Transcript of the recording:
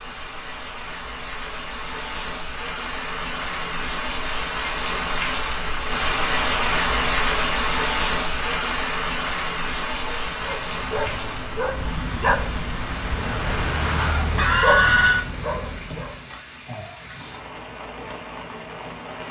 (no speech)